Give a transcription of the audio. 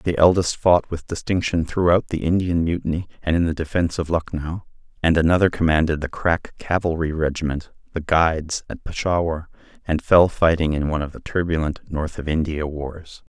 The eldest fought with distinction throughout the Indian Mutiny and in the defense of Lucknow, and another commanded the crack cavalry regiment, the Guides, at Peshawar, and fell fighting in one of the turbulent North of India wars.